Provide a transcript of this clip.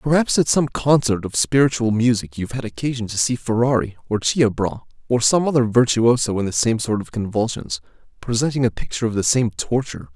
Perhaps at some concert of spiritual music you've had occasion to see Ferrari or Chia Bra or some other virtuoso in the same sort of convulsions, presenting a picture of the same torture.